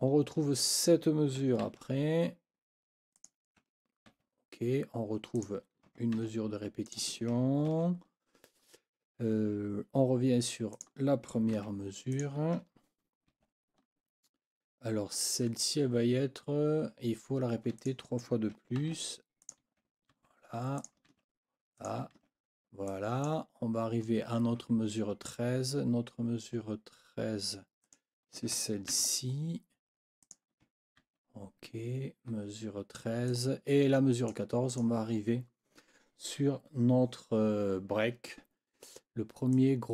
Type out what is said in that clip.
On retrouve cette mesure après. Ok, on retrouve une mesure de répétition. On revient sur la première mesure. Alors celle-ci, elle va y être, il faut la répéter 3 fois de plus. Voilà. Ah, voilà. On va arriver à notre mesure 13. Notre mesure 13, c'est celle-ci. Ok, mesure 13. Et la mesure 14, on va arriver sur notre break. Le premier gros